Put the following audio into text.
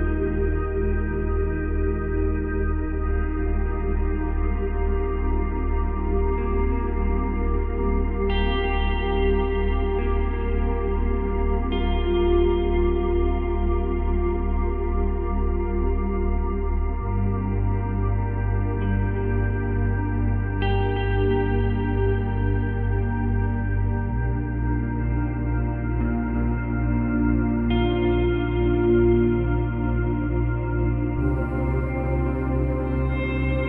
(no speech)